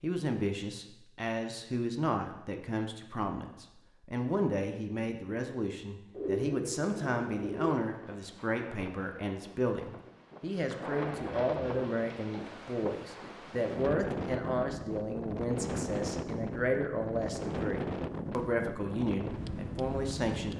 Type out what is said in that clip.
He was ambitious, as who is not that comes to prominence, and one day he made the resolution that he would sometime be the owner of this great paper and its building. He has proved to all other American boys that worth and honest dealing will win success in a greater or less degree. The Typographical Union had formally sanctioned